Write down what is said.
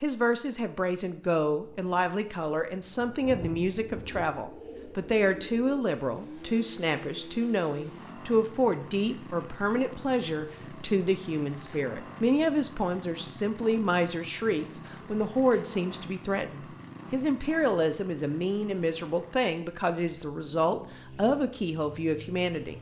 His verses have brazen go and lively color and something of the music of travel, but they are too illiberal, too snappish, too knowing, to afford deep or permanent pleasure to the human spirit. Many of his poems are simply miser's shrieks when the horde seems to be threatened. His imperialism is a mean and miserable thing because it is the result of a keyhole view of humanity.